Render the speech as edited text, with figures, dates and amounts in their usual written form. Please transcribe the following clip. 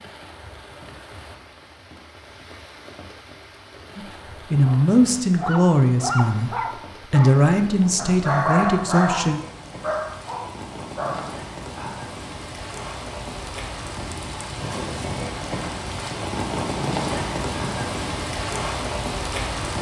in a most inglorious manner, and arrived in a state of great exhaustion.